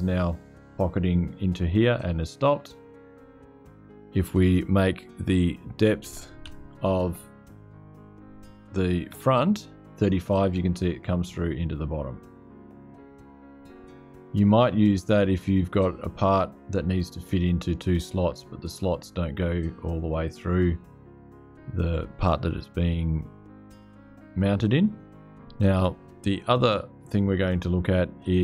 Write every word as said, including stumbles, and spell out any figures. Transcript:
now pocketing into here and has stopped. If we make the depth of the front thirty-five, you can see it comes through into the bottom. You might use that if you've got a part that needs to fit into two slots, but the slots don't go all the way through the part that it's being mounted in. Now, the other thing we're going to look at is